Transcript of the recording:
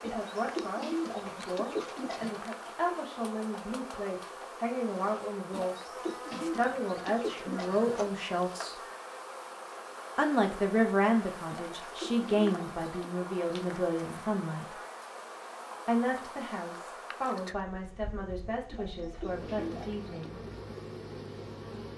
Ik heb zwarte haartjes op de borst en ik heb ergens van mijn blue plate hanging around on the walls, standing on edge in a row on shelves. Unlike the Riveranda cottage, she gained by being revealed in the brilliant sunlight. I left the house, followed by my stepmother's best wishes for a pleasant evening.